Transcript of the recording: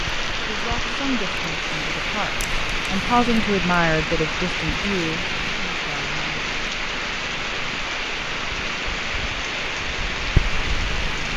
He walked some distance into the park, and pausing to admire a bit of distant view,